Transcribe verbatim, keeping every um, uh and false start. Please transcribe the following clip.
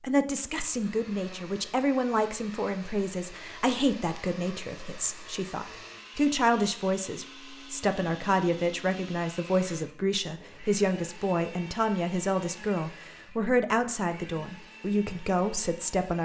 And that disgusting good nature which everyone likes him for and praises. I hate that good nature of his, she thought. Two childish voices. Stepan Arkadyevitch recognized the voices of Grisha, his youngest boy, and Tanya, his eldest girl, were heard outside the door. "You can go," said Stepan